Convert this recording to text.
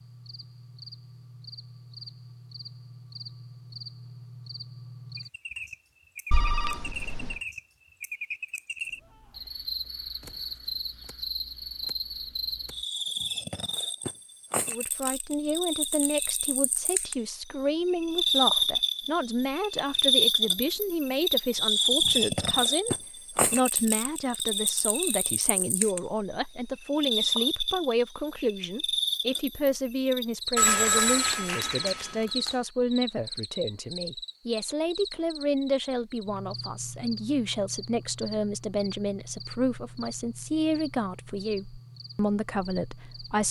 He would frighten you, and at the next he would set you screaming with laughter. Not mad after the exhibition he made of his unfortunate cousin, not mad after the song that he sang in your honor, and the falling asleep by way of conclusion. If you persevere in his present resolution, Mr. Dexter, Eustace will never return to me. Yes, Lady Clorinda shall be one of us, and you shall sit next to her, Mr. Benjamin, as a proof of my sincere regard for you. On the coverlet, I